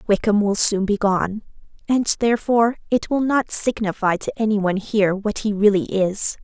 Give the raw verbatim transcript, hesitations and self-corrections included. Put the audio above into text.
Wickham will soon be gone, and therefore it will not signify to anyone here what he really is.